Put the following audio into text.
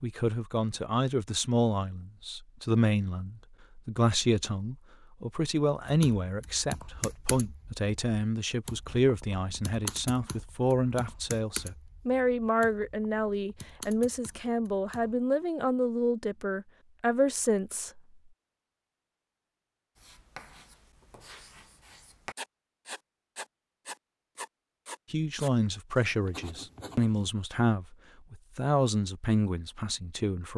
We could have gone to either of the small islands, to the mainland, the Glacier Tongue, or pretty well anywhere except Hut Point. At 8 AM the ship was clear of the ice and headed south with fore and aft sail set. Mary, Margaret and Nellie and Mrs. Campbell had been living on the Little Dipper ever since. Huge lines of pressure ridges animals must have, with thousands of penguins passing to and fro.